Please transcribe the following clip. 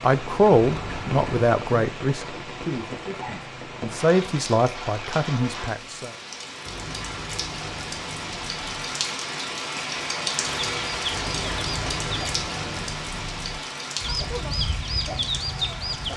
I crawled, not without great risk, to his assistance and saved his life by cutting his pack so.